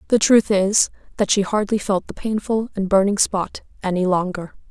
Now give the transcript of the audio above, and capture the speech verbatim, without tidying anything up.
The truth is that she hardly felt the painful and burning spot any longer.